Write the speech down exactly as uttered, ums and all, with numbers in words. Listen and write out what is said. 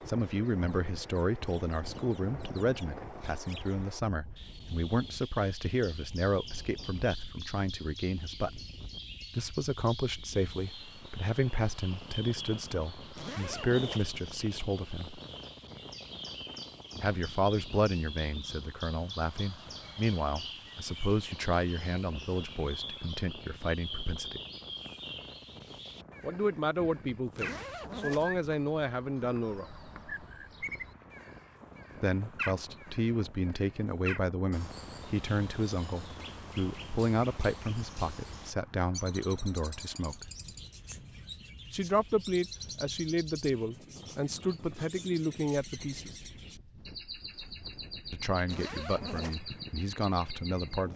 Some of you remember his story told in our schoolroom to the regiment, passing through in the summer, and we weren't surprised to hear of his narrow escape from death from trying to regain his button. This was accomplished safely, but having passed him, Teddy stood still, and the spirit of mischief seized hold of him. "Have your father's blood in your veins," said the colonel, laughing. "Meanwhile, I suppose you try your hand on the village boys to content your fighting propensity." "What do it matter what people think, so long as I know I haven't done no wrong?" Then, whilst tea was being taken away by the women, he turned to his uncle, who, pulling out a pipe from his pocket, sat down by the open door to smoke. She dropped the plate as she laid the table, and stood pathetically looking at the pieces. "To try and get your button for me, and he's gone off to another part of